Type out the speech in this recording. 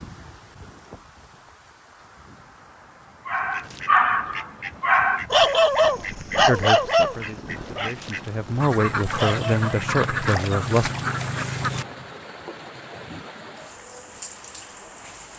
Richard hopes that for these considerations to have more weight with her than the short pleasure of lust.